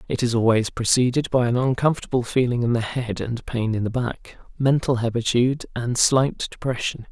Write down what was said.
It is always preceded by an uncomfortable feeling in the head and pain in the back, mental hebetude, and slight depression.